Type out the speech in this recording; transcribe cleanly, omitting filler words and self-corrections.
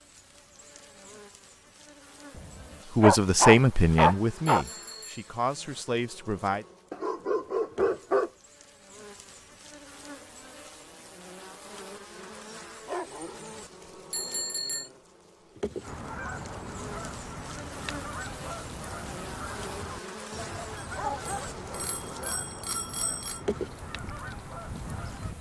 who was of the same opinion with me. She caused her slaves to provide